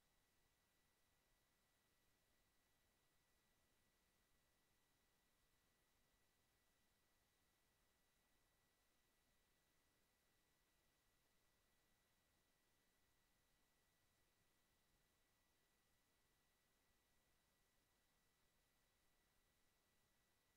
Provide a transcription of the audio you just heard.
(no speech)